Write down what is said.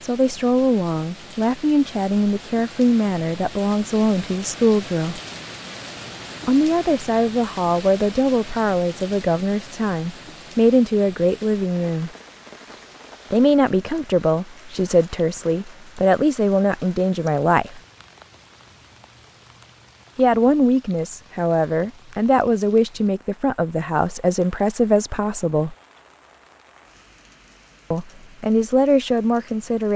So they stroll along, laughing and chatting in the carefree manner that belongs alone to the schoolgirl. On the other side of the hall were the double parlors of the governor's time, made into a great living room. "They may not be comfortable," she said tersely, "but at least they will not endanger my life." He had one weakness, however, and that was a wish to make the front of the house as impressive as possible. And his letter showed more consideration